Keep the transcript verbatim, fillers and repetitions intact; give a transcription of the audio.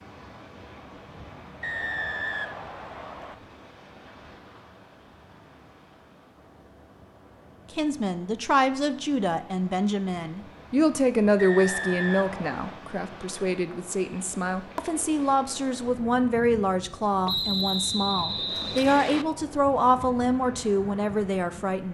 Kinsmen, the tribes of Judah and Benjamin. You'll take another whiskey and milk now, Kraft persuaded with Satan's smile. I often see lobsters with one very large claw and one small. They are able to throw off a limb or two whenever they are frightened.